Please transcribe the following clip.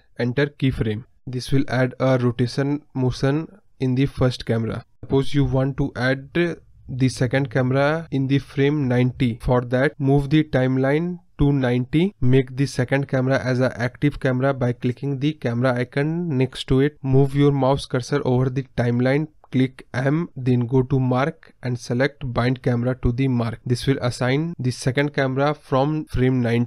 enter keyframe. This will add a rotation motion in the first camera. Suppose you want to add the second camera in the frame 90. For that, move the timeline to 90. Make the second camera as an active camera by clicking the camera icon next to it. Move your mouse cursor over the timeline. Click M, then go to mark and select bind camera to the mark. This will assign the second camera from frame 90